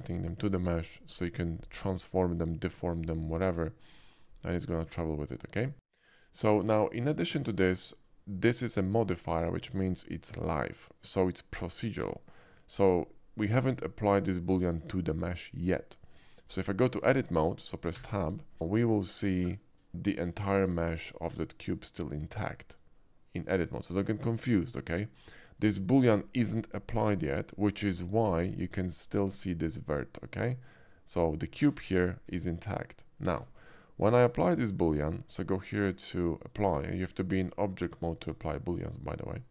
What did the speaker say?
putting them to the mesh so you can transform them, deform them, whatever, and it's going to travel with it, okay? So now, in addition to this, this is a modifier, which means it's live, so it's procedural. So we haven't applied this boolean to the mesh yet. So if I go to edit mode, so press tab, we will see the entire mesh of that cube still intact in edit mode. So don't get confused, okay? This boolean isn't applied yet, which is why you can still see this vert, okay? So the cube here is intact. Now, when I apply this boolean, so go here to apply, you have to be in object mode to apply booleans, by the way.